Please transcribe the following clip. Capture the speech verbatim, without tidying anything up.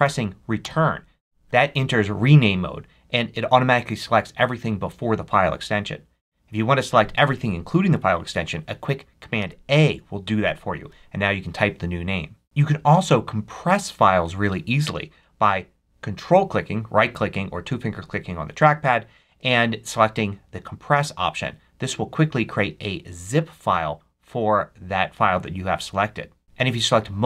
pressing return, that enters rename mode and it automatically selects everything before the file extension. If you want to select everything including the file extension, a quick Command A will do that for you. And now you can type the new name. You can also compress files really easily by control clicking, right clicking, or two finger clicking on the trackpad and selecting the compress option. This will quickly create a zip file for that file that you have selected. And if you select